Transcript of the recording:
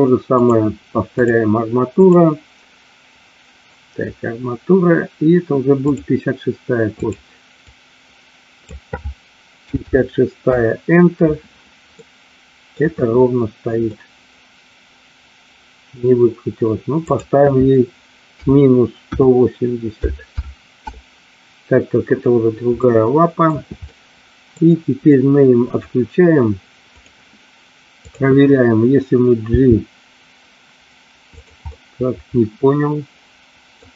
То же самое повторяем арматура. Так, арматура. И это уже будет 56-я кость. 56-я Enter. Это ровно стоит. Не выкрутилось. Ну, поставим ей минус 180. Так как это уже другая лапа. И теперь мы им отключаем. Проверяем, если мы G. Как не понял.